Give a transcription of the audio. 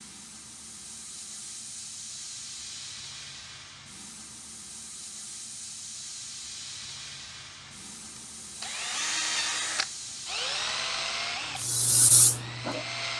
(no speech)